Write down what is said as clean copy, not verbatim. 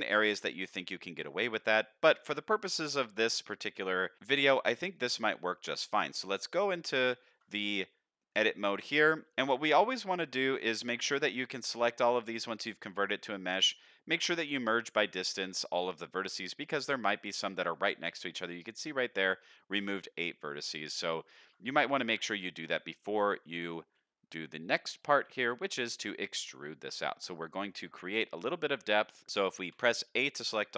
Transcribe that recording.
areas that you think you can get away with that. But for the purposes of this particular video, I think this might work just fine. So let's go into the edit mode here. And what we always want to do is make sure that you can select all of these once you've converted to a mesh. Make sure that you merge by distance all of the vertices, because there might be some that are right next to each other. You can see right there, removed 8 vertices. So you might want to make sure you do that before you do the next part here, which is to extrude this out. So we're going to create a little bit of depth. So if we press A to select